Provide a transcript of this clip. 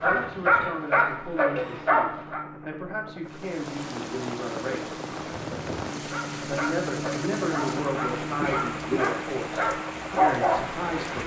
Not too much strong enough to pull you into the seat, and perhaps you can use me when you run a race. But never in the world will I be too force. Very surprised for